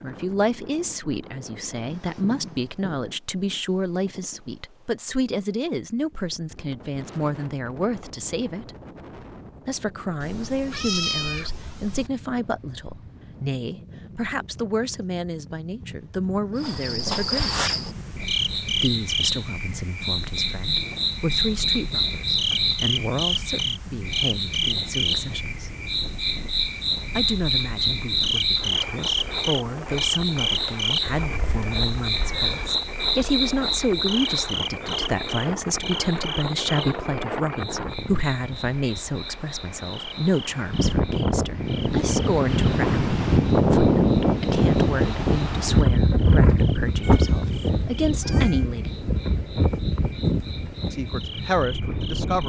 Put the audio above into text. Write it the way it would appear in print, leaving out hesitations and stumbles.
Or if life is sweet, as you say, that must be acknowledged. To be sure, life is sweet. But sweet as it is, no persons can advance more than they are worth to save it. As for crimes, they are human errors, and signify but little. Nay, perhaps the worse a man is by nature, the more room there is for grace. These, Mr. Robinson informed his friend, were 3 street robbers, and were all certain of being hanged in the ensuing sessions. I do not imagine Booth would look into it, for, though some love of gambling had formerly among his faults, yet he was not so egregiously addicted to that vice as to be tempted by the shabby plight of Robinson, who had, if I may so express myself, no charms for a gamester. I scorn to rap, footnote, a cant word, meaning to swear, or rather to perjure himself, against any lady. Secrets perished with the discovery.